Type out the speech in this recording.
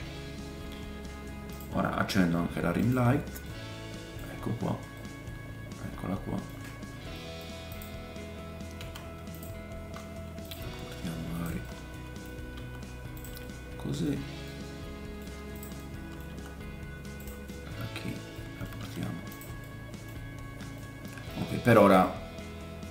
Ora accendo anche la ring light, ecco qua, eccola qua, portiamo magari così, qui la portiamo, ok. Per ora